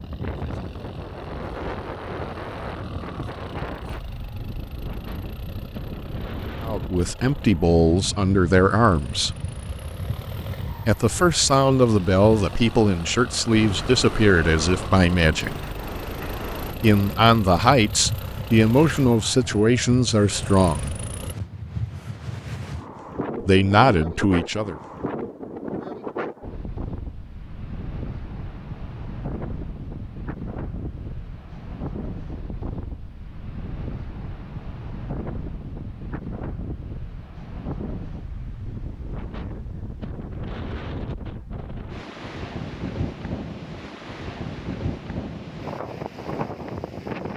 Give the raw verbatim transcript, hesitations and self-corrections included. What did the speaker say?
Out with empty bowls under their arms. At the first sound of the bell, the people in shirt sleeves disappeared as if by magic. In On the Heights, the emotional situations are strong. They nodded to each other.